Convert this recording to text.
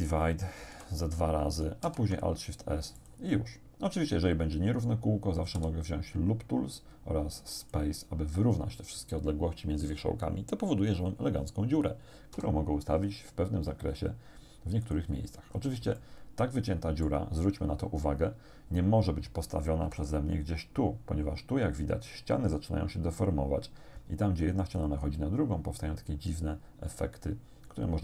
divide za 2 razy, a później Alt-Shift-S i już. Oczywiście, jeżeli będzie nierówne kółko, zawsze mogę wziąć Loop Tools oraz Space, aby wyrównać te wszystkie odległości między wierzchołkami. To powoduje, że mam elegancką dziurę, którą mogę ustawić w pewnym zakresie w niektórych miejscach. Oczywiście tak wycięta dziura, zwróćmy na to uwagę, nie może być postawiona przeze mnie gdzieś tu, ponieważ tu, jak widać, ściany zaczynają się deformować i tam, gdzie jedna ściana nachodzi na drugą, powstają takie dziwne efekty, które można